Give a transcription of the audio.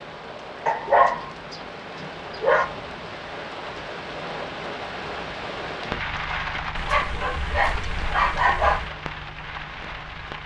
(no speech)